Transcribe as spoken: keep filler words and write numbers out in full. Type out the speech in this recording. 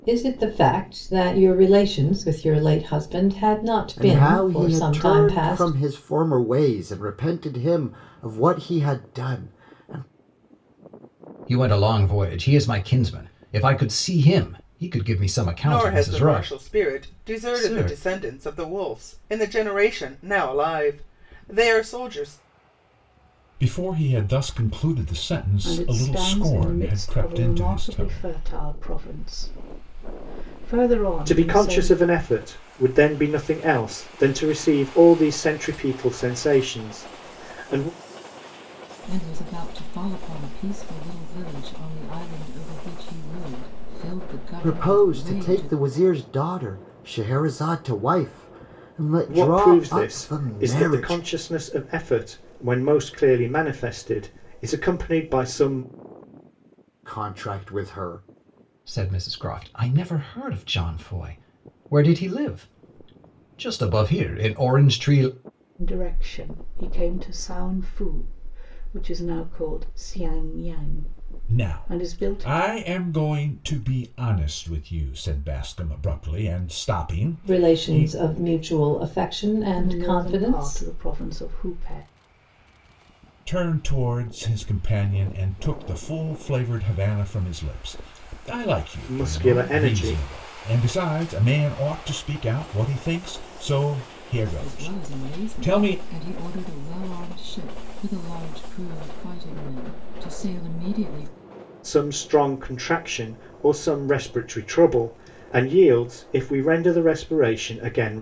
Is it the fact that your relations with your late husband had not been, for some time past, from his former ways and repented him of what he had done? And he went a long voyage. He is my kinsman. If I could see him, he could give me some account Nor of Missus Rush. Nor has the martial spirit deserted Sir. the descendants of the wolves in the generation now alive. They are soldiers. Before he had thus concluded the sentence, a little scorn had crept into his tone. Fertile province. Further on, to be conscious said, of an effort would then be nothing else than to receive all these centripetal sensations, and, and was about to fall upon a peaceful little village on the island over which he ruled, filled the government proposed to take the Wazir's daughter, Scheherazade, to wife, and let what draw proves up this the is that the consciousness of effort, when most clearly manifested, is accompanied by some contract with her, said Missus Croft. I never heard of John Foy. Where did he live? Just above here, in Orange Tree direction. He came to Sound Fu, which is now called Xiangyang. Now, and is built I am going to be honest with you, said Bascom abruptly, and stopping. Relations he, of mutual affection and in confidence. Part of the province of Hupet. Turned towards his companion and took the full-flavored Havana from his lips. I like you. Muscular you know, energy. Reasonable. And besides, a man ought to speak out what he thinks, so here goes. Tell me... And he ordered a well-armed ship with a large crew of fighting men to sail immediately. Some strong contraction or some respiratory trouble, and yields if we render the respiration again